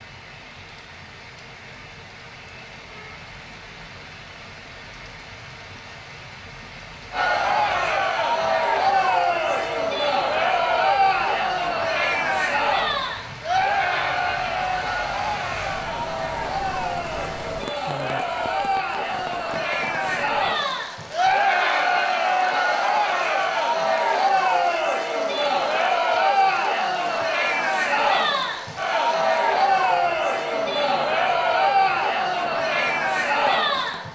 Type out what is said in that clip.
(no speech)